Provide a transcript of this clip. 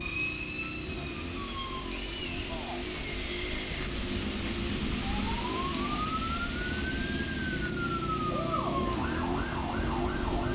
(no speech)